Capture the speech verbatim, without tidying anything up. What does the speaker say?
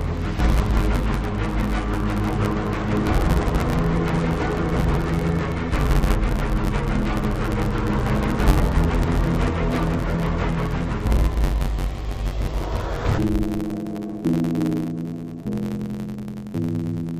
(no speech)